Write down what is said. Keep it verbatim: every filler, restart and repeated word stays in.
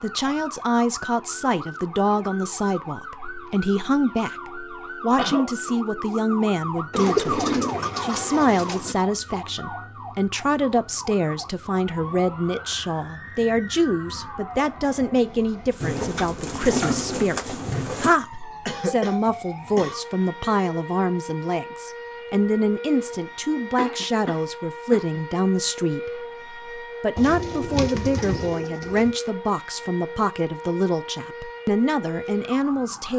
The child's eyes caught sight of the dog on the sidewalk, and he hung back, watching to see what the young man would do to it. She smiled with satisfaction and trotted upstairs to find her red knit shawl. They are Jews, but that doesn't make any difference about the Christmas spirit. "Pop!" said a muffled voice from the pile of arms and legs, and in an instant two black shadows were flitting down the street. But not before the bigger boy had wrenched the box from the pocket of the little chap. In another, an animal's tail